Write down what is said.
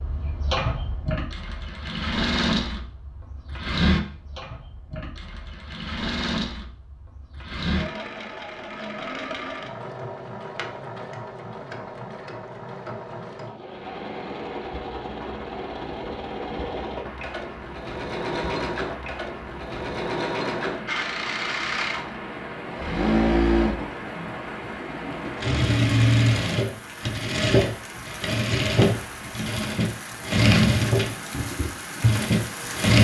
(no speech)